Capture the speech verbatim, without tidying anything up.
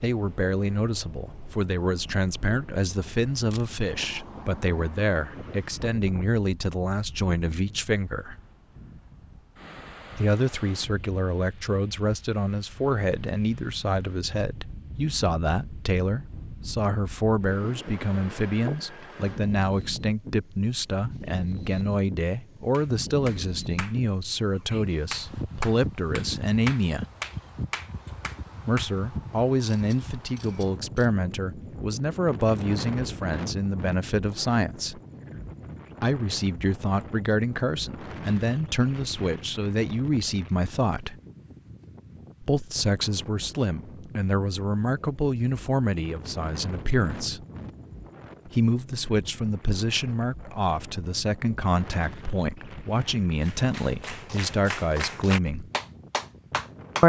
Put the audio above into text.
They were barely noticeable, for they were as transparent as the fins of a fish, but they were there, extending nearly to the last joint of each finger. The other three circular electrodes rested on his forehead and either side of his head. You saw that, Taylor. Saw her forebearers become amphibians, like the now extinct Dipneusta and Ganoidae, or the still existing Neoceratodus, Polypterus, and Amia. Mercer, always an indefatigable experimenter, was never above using his friends in the benefit of science. I received your thought regarding Carson, and then turned the switch so that you received my thought. Both sexes were slim, and there was a remarkable uniformity of size and appearance. He moved the switch from the position marked off to the second contact point, watching me intently, his dark eyes gleaming.